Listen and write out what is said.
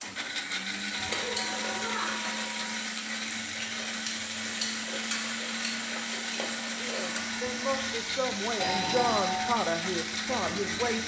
Then most is somewhere, and John Carter had shot his way